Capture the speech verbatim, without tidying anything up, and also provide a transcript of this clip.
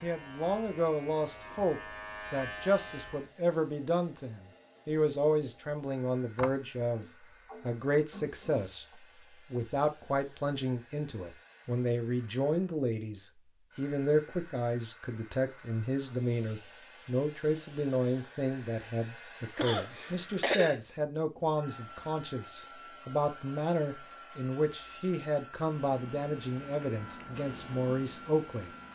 He had long ago lost hope that justice would ever be done to him. He was always trembling on the verge of a great success without quite plunging into it. When they rejoined the ladies, even their quick eyes could detect in his demeanor no trace of the annoying thing that had occurred. Mister Skaggs had no qualms of conscience about the manner in which he had come by the damaging evidence against Maurice Oakley.